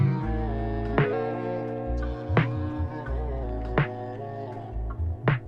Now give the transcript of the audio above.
(no speech)